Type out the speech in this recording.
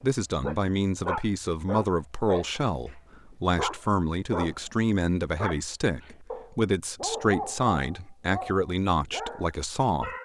This is done by means of a piece of mother-of-pearl shell, lashed firmly to the extreme end of a heavy stick, with its straight side accurately notched like a saw.